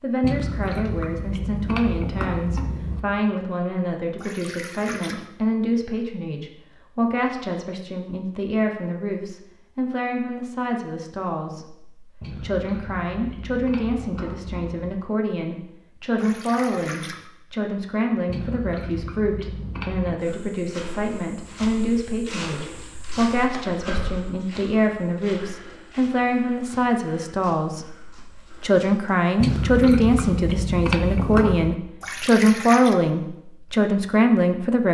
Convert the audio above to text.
The vendor's carving words in stentorian tones, vying with one another to produce excitement and induce patronage, while gas jets were streaming into the air from the roofs and flaring from the sides of the stalls. Children crying, children dancing to the strains of an accordion, children quarreling, children scrambling for the refuse fruit, and another to produce excitement and induce patronage, while gas jets were streaming into the air from the roofs and flaring from the sides of the stalls. Children crying, children dancing to the strains of an accordion, children quarreling, children scrambling for the